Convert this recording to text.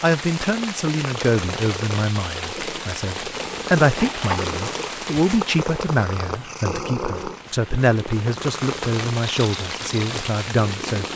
"I have been turning Selina Goby over in my mind," I said, "and I think, my lady, it will be cheaper to marry her than to keep her. Sir Penelope has just looked over my shoulder to see what I have done, so